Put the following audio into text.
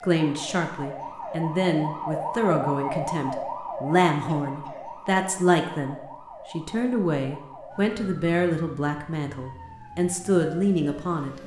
exclaimed sharply, and then, with thoroughgoing contempt, "Lamhorn! That's like them." She turned away, went to the bare little black mantle, and stood leaning upon it.